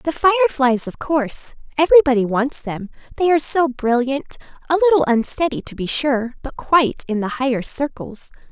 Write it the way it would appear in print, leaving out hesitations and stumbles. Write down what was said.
The fireflies, of course. Everybody wants them. They are so brilliant, a little unsteady to be sure, but quite in the higher circles.